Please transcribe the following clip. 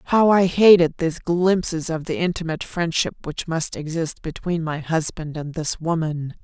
How I hated these glimpses of the intimate friendship which must exist between my husband and this woman.